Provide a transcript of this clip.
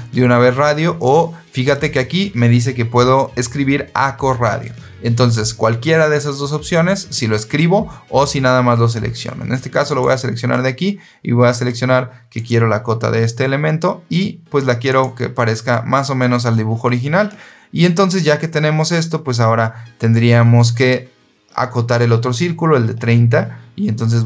de una vez radio, o fíjate que aquí me dice que puedo escribir ACO Radio. Entonces cualquiera de esas dos opciones, si lo escribo o si nada más lo selecciono. En este caso lo voy a seleccionar de aquí y voy a seleccionar que quiero la cota de este elemento y pues la quiero que parezca más o menos al dibujo original. Y entonces ya que tenemos esto, pues ahora tendríamos que acotar el otro círculo, el de 30, y entonces